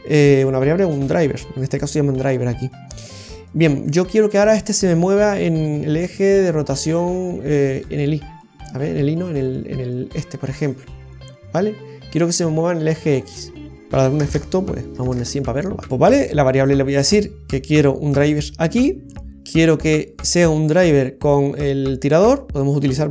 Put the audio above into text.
una variable, un driver. En este caso se llama un driver aquí. Bien, yo quiero que ahora este se me mueva en el eje de rotación en el Y. A ver, en el Y no, en el este, por ejemplo. ¿Vale? Quiero que se me mueva en el eje X. Para dar un efecto, pues vamos a poner 100 para verlo. Pues vale, la variable le voy a decir que quiero un driver aquí. Quiero que sea un driver con el tirador. Podemos utilizar